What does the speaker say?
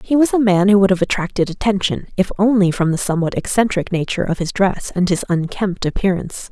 He was a man who would have attracted attention, if only from the somewhat eccentric nature of his dress and his unkempt appearance.